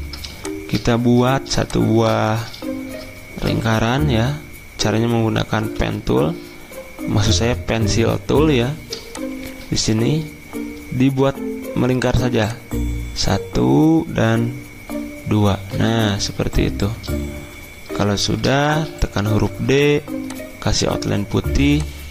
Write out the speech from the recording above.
Kita buat satu buah lingkaran ya. Caranya menggunakan pen tool, maksud saya pensil tool ya. Di sini dibuat melingkar saja, 1 dan 2. Nah, seperti itu. Kalau sudah, tekan huruf D, kasih outline putih,